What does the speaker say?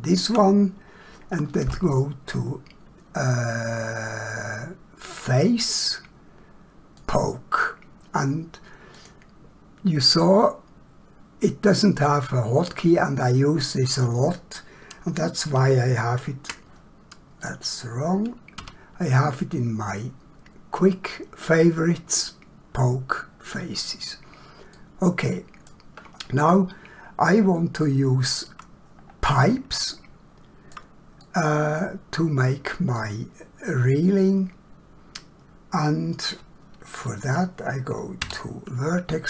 this one, and then go to face, poke, and you saw it doesn't have a hotkey, and I use this a lot, and that's why I have it. That's wrong. I have it in my quick favorites, poke faces. Okay, now I want to use pipes to make my reeling, and for that I go to vertex